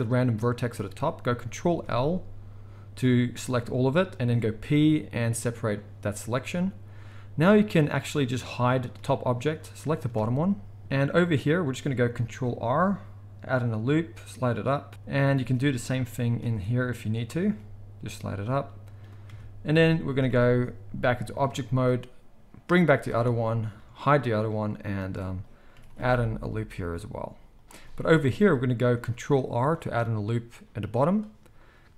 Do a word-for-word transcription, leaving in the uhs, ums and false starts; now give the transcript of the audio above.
the random vertex at the top, go Control L to select all of it, and then go P and separate that selection. Now you can actually just hide the top object, select the bottom one, and over here we're just going to go Control R, add in a loop, slide it up, and you can do the same thing in here if you need to. Just slide it up, and then we're going to go back into object mode, bring back the other one, hide the other one, and um, add in a loop here as well. But over here we're going to go Control R to add in a loop at the bottom,